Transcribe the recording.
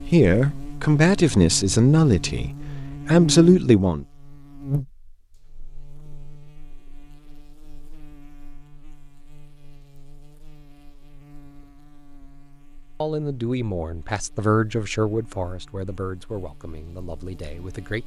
Here, combativeness is a nullity. Absolutely one. All in the dewy morn, past the verge of Sherwood Forest, where the birds were welcoming the lovely day with a great